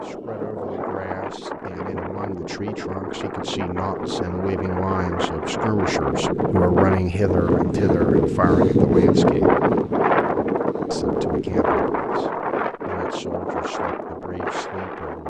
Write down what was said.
Spread over the grass and in among the tree trunks you can see knots and waving lines of skirmishers who are running hither and thither and firing at the landscape. To the camp areas. The soldiers slept the brave sleep of